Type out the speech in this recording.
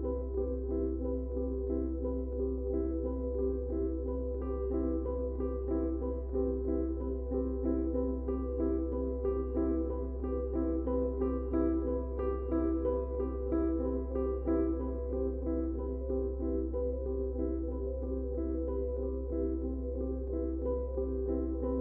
(no speech)